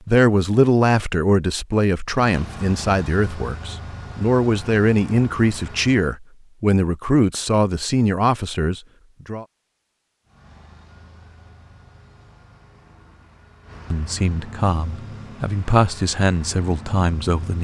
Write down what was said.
There was little laughter or display of triumph inside the earthworks, nor was there any increase of cheer when the recruits saw the senior officers draw. Seemed calm, having passed his hand several times over the